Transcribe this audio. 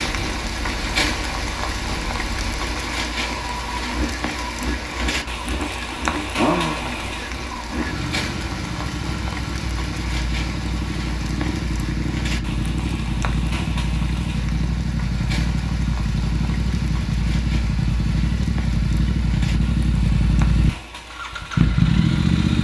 (no speech)